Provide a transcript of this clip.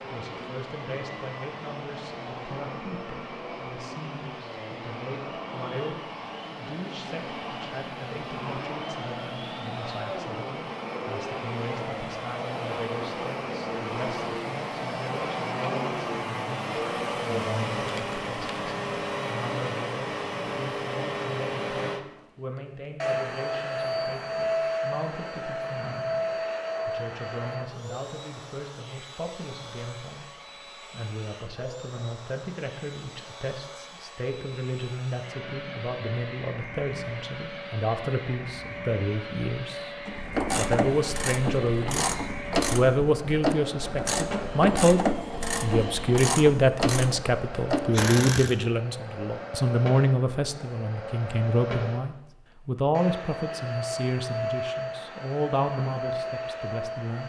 was first embraced by great numbers of foreign people, and seems the Mayo Jewish sect which had a later contributed to the Mosaic Civil, as the raised up its hand in the bigger states, and the rest of the were maintained by the relations of faithful amounted to 59. The Church of Rome was undoubtedly the first and most populous of the empire, and we are possessed of an authentic record which attests the state of religion in that city about the middle of the 3rd century, and after a peace of 38 years. Whatever was strange or odious, whoever was guilty or suspected, might hope, in the obscurity of that immense capital, to elude the vigilance of the law. So on the morning of a festival, when the king came roping white, with all his prophets and his seers and magicians, all down the marble steps to bless the land,